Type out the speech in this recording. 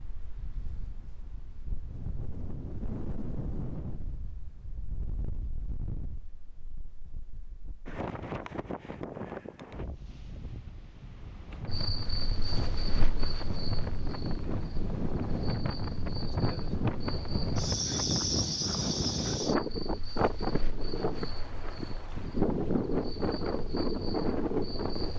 (no speech)